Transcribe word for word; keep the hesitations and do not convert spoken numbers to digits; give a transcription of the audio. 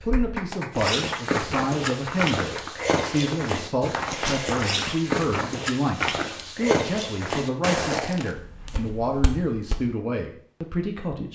Put in a piece of butter that's the size of a finger. Season it with salt, pepper, and sweet herbs if you like. Stir it gently till the rice is tender and the water nearly stewed away. The Pretty Cottage.